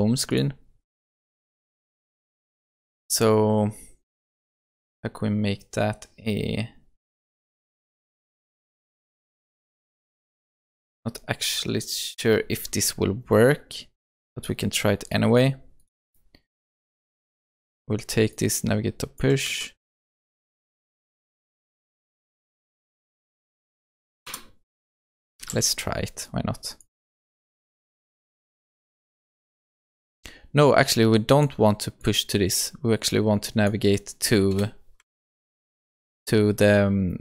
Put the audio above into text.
home screen. So how can we make that not actually sure if this will work, but we can try it anyway. We'll take this navigate to push. Let's try it, why not? No, actually we don't want to push to this. We actually want to navigate to the